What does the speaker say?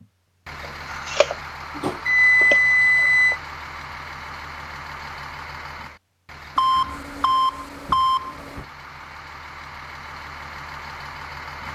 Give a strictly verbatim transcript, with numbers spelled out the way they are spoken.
(no speech)